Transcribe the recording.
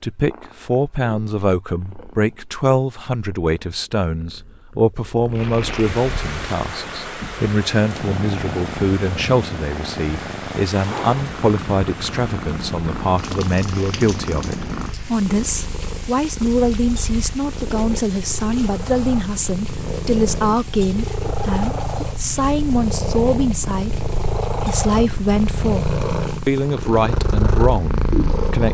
To pick 4 pounds of oakum, break 12 hundredweight of stones, or perform the most revolting tasks in return for the miserable food and shelter they receive, is an unqualified extravagance on the part of the men who are guilty of it. On this, wise Nur al-Din ceased not to counsel his son Badr al-Din Hasan till his hour came, and, sighing one sobbing sigh, his life went forth. Feeling of right and wrong connected